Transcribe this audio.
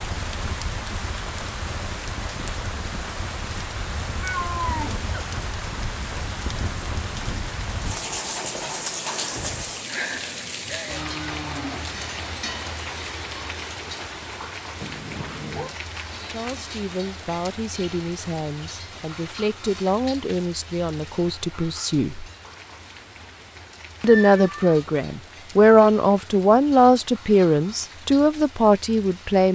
Charles Stevens bowed his head in his hands, and reflected long and earnestly on the course to pursue. Another programme, whereon after one last appearance, 2 of the party would play